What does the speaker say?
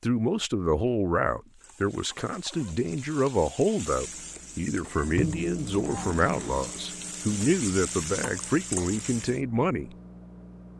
Through most of the whole route, there was constant danger of a holdup, either from Indians or from outlaws, who knew that the bag frequently contained money.